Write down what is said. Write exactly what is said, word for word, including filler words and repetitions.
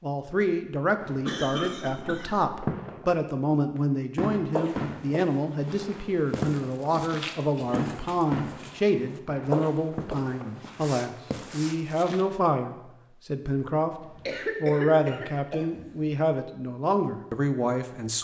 All three directly darted after Top, but at the moment when they joined him, the animal had disappeared under the waters of a large pond, shaded by venerable pines. "Alas, we have no fire," said Pencroft, "or rather, captain, we have it no longer." Every wife and